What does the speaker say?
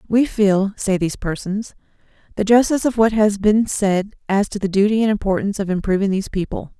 We feel, say these persons, the justice of what has been said as to the duty and importance of improving these people.